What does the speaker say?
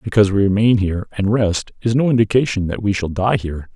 Because we remain here and rest is no indication that we shall die here.